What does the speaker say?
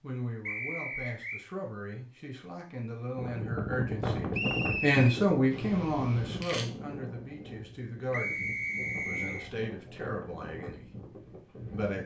When we were well past the shrubbery, she slackened a little in her urgency, and so we came along the slope under the beeches to the garden. It was in a state of terrible agony, but at